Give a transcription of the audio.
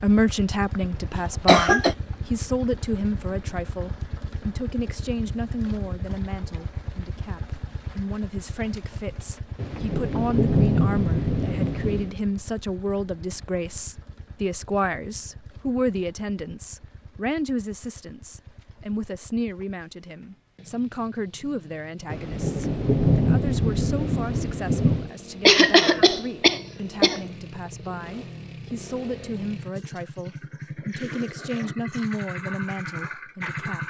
A merchant happening to pass by, he sold it to him for a trifle, and took in exchange nothing more than a mantle and a cap. In one of his frantic fits he put on the green armour that had created him such a world of disgrace. The esquires, who were the attendants, ran to his assistance, and with a sneer remounted him. Some conquered 2 of their antagonists, and others were so far successful as to get the better of 3. And happening to pass by, he sold it to him for a trifle, and took in exchange nothing more than a mantle and a cap.